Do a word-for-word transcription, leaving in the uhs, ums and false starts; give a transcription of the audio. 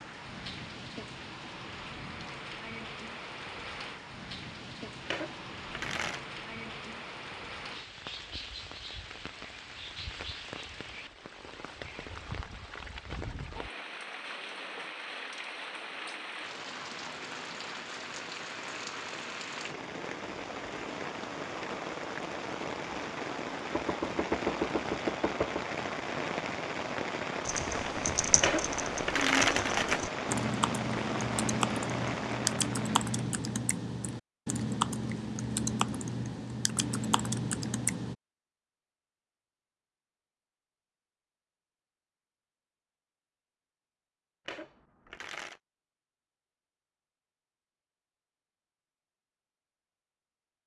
(no speech)